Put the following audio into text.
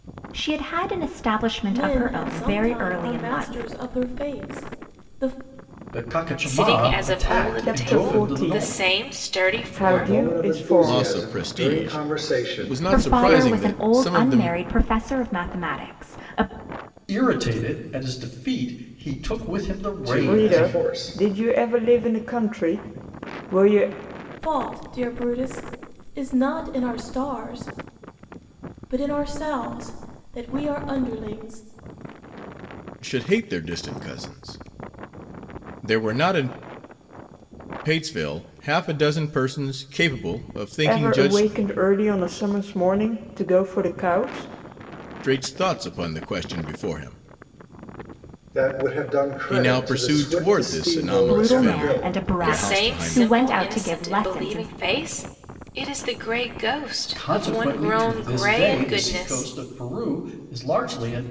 She had had an establishment of her own very early in life. Sitting as of old, the same sturdy form, loss of prestige. Was not surprising that some of them unmarried professor of mathematics. Irritated at his defeat, he took with him the rain as a horse. Did you ever live in the country? Were you... Fault, dear Brutus, is not in our stars, but in ourselves, that we are underlings. Should hate their distant cousins. There were not in Patesville half a dozen persons capable of thinking ever awakened early on a summer's morning to go for the couch? Drake's thoughts upon the question before him. That would have done credit. He now pursued toward this anomalous figure. And a Barabbas who went out to give lessons. Believing face? It is the gray ghost, one grown gray in goodness. The ghost of Peru is largely a